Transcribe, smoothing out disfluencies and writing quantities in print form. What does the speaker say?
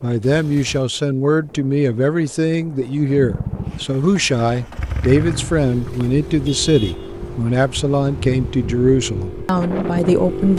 By them you shall send word to me of everything that you hear. So Hushai, David's friend, went into the city when Absalom came to Jerusalem. By the open